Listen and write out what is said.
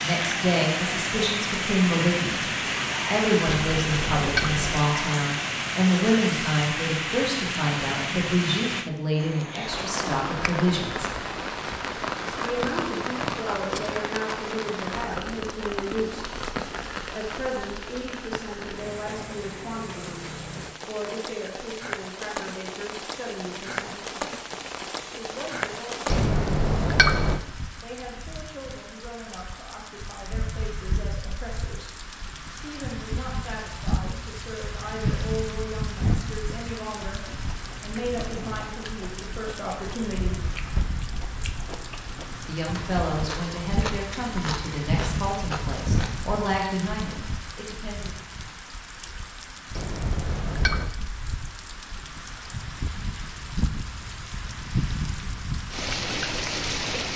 Next day, the suspicions became malignant. Everyone lives in public in a small town, and the womenkind were the first to find out that Brigitte had laid in an extra stock of provisions. The amount of beef flour they are now permitted to have has been reduced. At present, 80% of their rice-meal quantity, or if they are toasted and cracker bakers, 70%. His wife is also gone. They have 4 children growing up to occupy their places as oppressors. Stephen was not satisfied to serve either old or young masters any longer, and made up his mind to leave the first opportunity. The young fellows went ahead of their company to the next halting place, or lagged behind them. It depended.